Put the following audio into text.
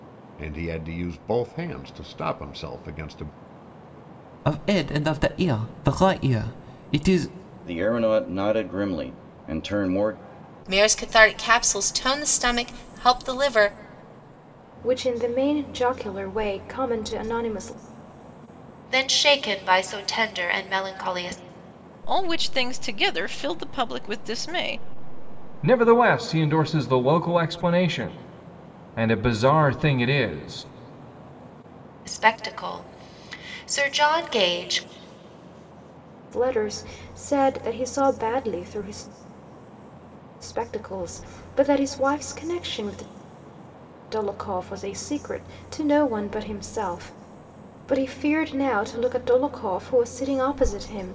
and he had to use both hands to stop himself against a... Of Ed and of the ear, the right ear. It is... The aeronaut nodded grimly and turned more... Mare's cathartic capsules tone the stomach, help the liver, which in the main jocular way common to anonymous... Then shaken by so tender and melancholy a... All which things together filled the public with dismay. Nevertheless, he endorses the local explanation. And a bizarre thing it is. Spectacle. Sir John Gage... letters said that he saw badly through his spectacles, but that his wife's connection with Dólokhov was a secret to no one but himself. But he feared now to look at Dólokhov, who was sitting opposite him,